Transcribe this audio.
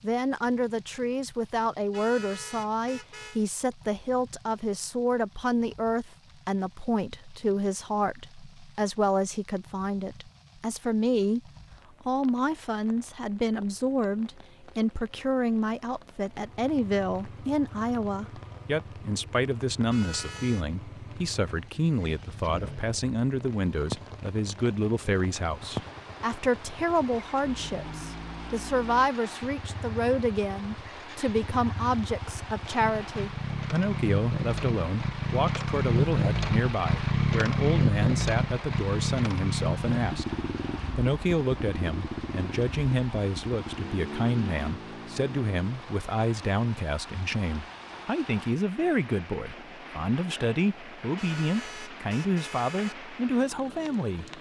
Then under the trees, without a word or sigh, he set the hilt of his sword upon the earth and the point to his heart, as well as he could find it. As for me, all my funds had been absorbed in procuring my outfit at Eddyville in Iowa. Yet, in spite of this numbness of feeling, he suffered keenly at the thought of passing under the windows of his good little fairy's house. After terrible hardships, the survivors reached the road again to become objects of charity. Pinocchio, left alone, walked toward a little hut nearby, where an old man sat at the door sunning himself and asked. Pinocchio looked at him, and judging him by his looks to be a kind man, said to him, with eyes downcast in shame, "I think he is a very good boy, fond of study, obedient, kind to his father and to his whole family."